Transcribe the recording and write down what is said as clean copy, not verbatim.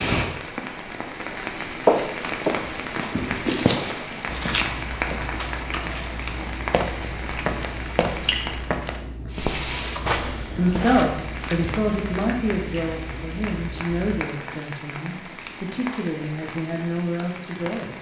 himself, but he thought it might be as well for him to know there was a French in him, particularly as he had nowhere else to go.